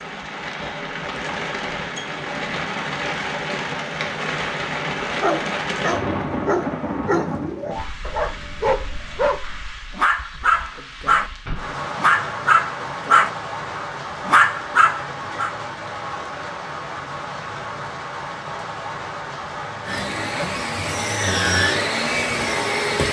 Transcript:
(no speech)